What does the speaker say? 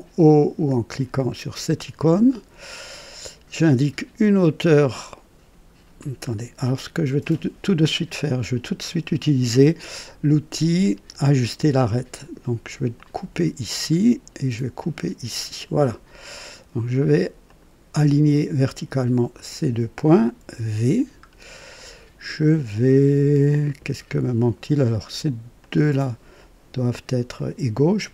haut ou en cliquant sur cette icône. J'indique une hauteur. Attendez, alors ce que je vais tout de suite faire, je vais tout de suite utiliser l'outil ajuster l'arête. Donc je vais couper ici et je vais couper ici. Voilà. Donc je vais aligner verticalement ces deux points V. Je vais... Qu'est-ce que me manque-t-il? Alors ces deux-là doivent être égaux. Je